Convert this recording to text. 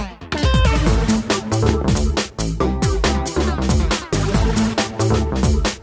(no speech)